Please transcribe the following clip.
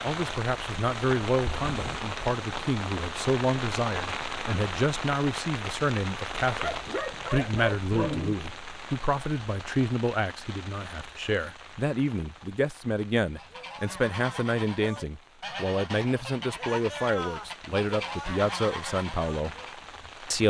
All this perhaps was not very loyal conduct on the part of the king who had so long desired, and had just now received the surname of Catholic, but it mattered little to Louis, who profited by treasonable acts he did not have to share. That evening, the guests met again, and spent half the night in dancing, while a magnificent display of fireworks lighted up the Piazza of San Paolo.